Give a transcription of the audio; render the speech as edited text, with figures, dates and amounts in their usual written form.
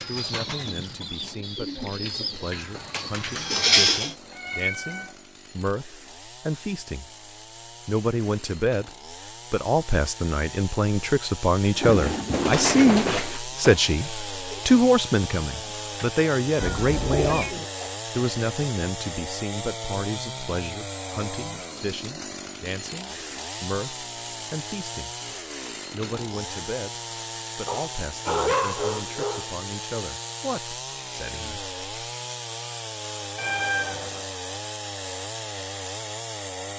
There was nothing then to be seen but parties of pleasure, hunting, fishing, dancing, mirth, and feasting. Nobody went to bed, but all passed the night in playing tricks upon each other. "I see," said she, "2 horsemen coming, but they are yet a great way off." There was nothing then to be seen but parties of pleasure, hunting, fishing, dancing, mirth, and feasting. Nobody went to bed, but all passed the night in playing tricks upon each other. "What?" said he.